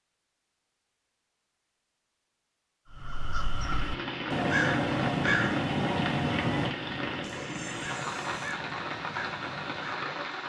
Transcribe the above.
(no speech)